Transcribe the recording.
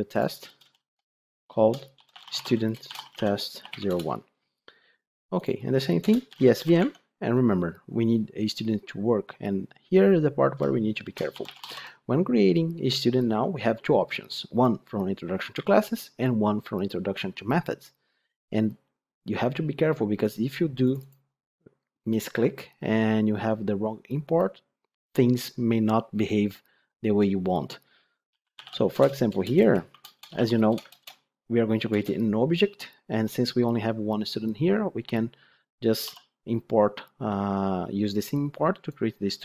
the test called student test 01. Okay, and the same thing, ESVM, and remember, we need a student to work, and here is the part where we need to be careful. When creating a student now, we have two options, one from introduction to classes and one from introduction to methods. And you have to be careful, because if you do misclick and you have the wrong import, things may not behave the way you want. So for example, here, as you know, we are going to create an object, and since we only have one student here, we can just import, use this import to create this